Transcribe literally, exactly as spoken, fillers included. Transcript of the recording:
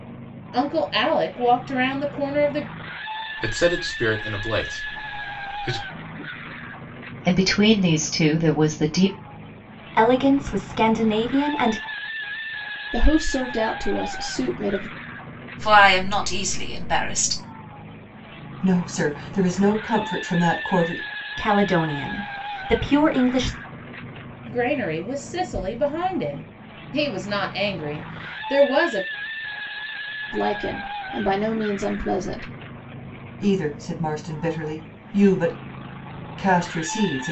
Uncle Alec walked around the corner of the... that set its spirit in a blaze. His... And between these two there was the deep... Elegance was Scandinavian and... The host served out to us a soup made of... For I am not easily embarrassed. No, sir, there is no comfort from that quarter... Caledonian. The pure English... granary with Cicely behind him. He was not angry. There was a... lichen, and by no means unpleasant. Either, said Marston bitterly. You but cast your seeds